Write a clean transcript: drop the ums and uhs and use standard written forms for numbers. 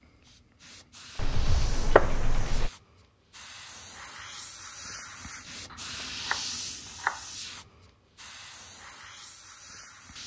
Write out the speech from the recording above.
(no speech)